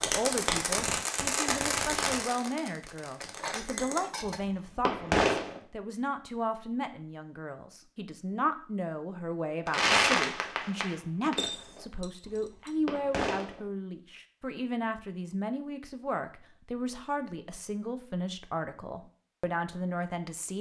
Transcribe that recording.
For older people, she was an especially well-mannered girl, with a delightful vein of thoughtfulness that was not too often met in young girls. He does not know her way about the city, and she is never supposed to go anywhere without her leash. For even after these many weeks of work, there was hardly a single finished article. Go down to the north end to see